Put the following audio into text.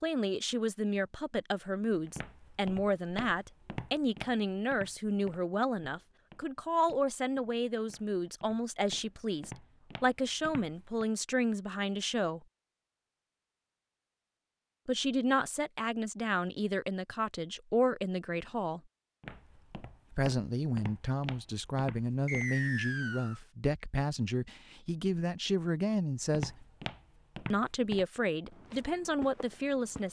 Plainly, she was the mere puppet of her moods, and more than that, any cunning nurse who knew her well enough could call or send away those moods almost as she pleased, like a showman pulling strings behind a show. But she did not set Agnes down either in the cottage or in the great hall. Presently, when Tom was describing another mangy, rough deck passenger, he gave that shiver again and says, "Not to be afraid depends on what the fearlessness